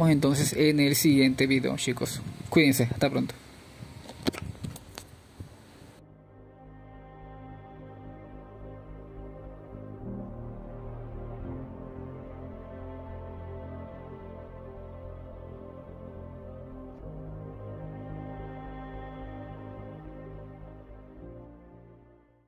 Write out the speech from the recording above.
Entonces en el siguiente video, chicos. Cuídense, hasta pronto.